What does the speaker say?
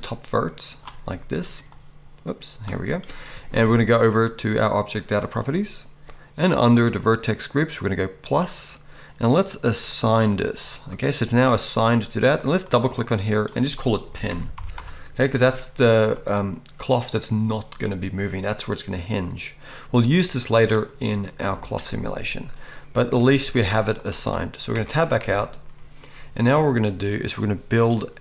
top vert like this. Oops, here we go. And we're going to go over to our object data properties. And under the vertex groups, we're going to go plus. And let's assign this. Okay, so it's now assigned to that. And let's double click on here and just call it pin. Okay, because that's the cloth that's not going to be moving. That's where it's going to hinge. We'll use this later in our cloth simulation, but at least we have it assigned. So we're going to tab back out. And now what we're going to do is we're going to build